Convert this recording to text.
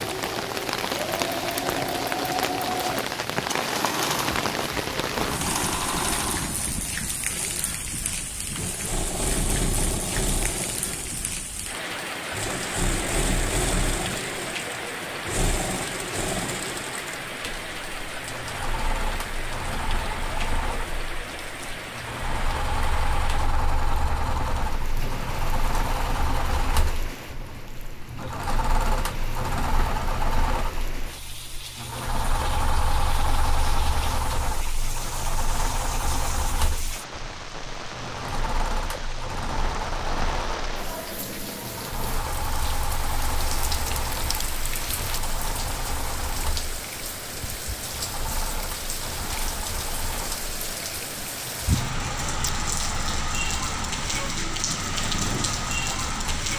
(no speech)